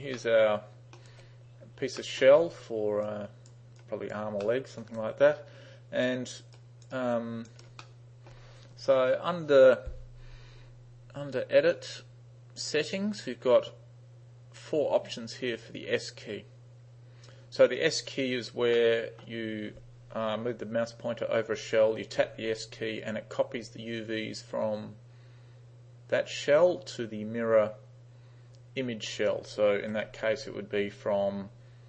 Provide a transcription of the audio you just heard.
Here's our piece of shell for probably arm or leg, something like that. And so under Edit Settings, we've got 4 options here for the S key. So the S key is where you move the mouse pointer over a shell, you tap the S key and it copies the UVs from that shell to the mirror image shell. So in that case it would be from